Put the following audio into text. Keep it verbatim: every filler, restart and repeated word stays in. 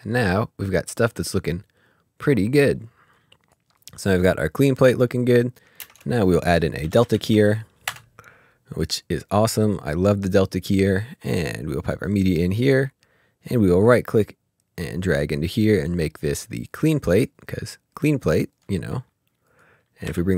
And now we've got stuff that's looking pretty good. So we've got our clean plate looking good. Now we'll add in a delta keyer, which is awesome. I love the delta keyer. And we'll pipe our media in here, and we will right click and drag into here and make this the clean plate, because clean plate, you know. And if we bring